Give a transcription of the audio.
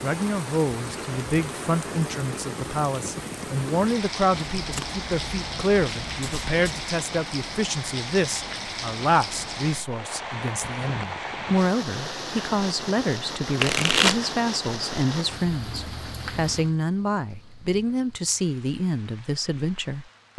Ragnar rose to the big front entrance of the palace, and warning the crowd of people to keep their feet clear of it, be prepared to test out the efficiency of this, our last resource against the enemy. Moreover, he caused letters to be written to his vassals and his friends, passing none by, bidding them to see the end of this adventure.